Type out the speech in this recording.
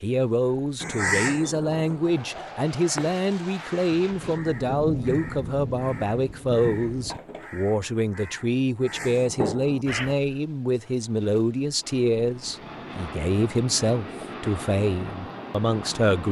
He arose to raise a language and his land reclaim from the dull yoke of her barbaric foes, watering the tree which bears his lady's name with his melodious tears. He gave himself to fame amongst her